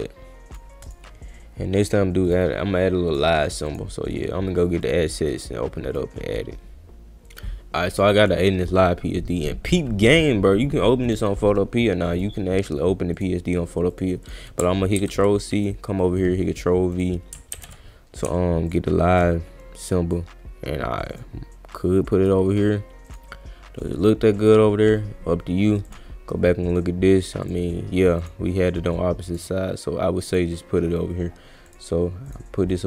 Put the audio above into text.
And next time I do that, I'm gonna add a little live symbol. So yeah, I'm gonna go get the assets and open it up and add it. Alright, so I got to add in this live PSD and peep game, bro. You can open this on Photopea now. You can actually open the PSD on Photopea. But I'm gonna hit Control C, come over here, hit Control V to get the live symbol. And I could put it over here. Does it look that good over there? Up to you. Go back and look at this. I mean, yeah, we had it on opposite sides, so I would say just put it over here. So I put this